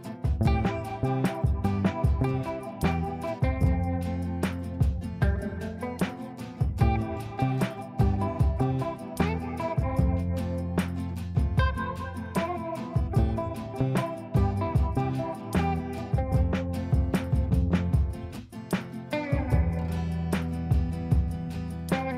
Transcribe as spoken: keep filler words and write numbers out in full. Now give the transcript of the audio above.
(no speech)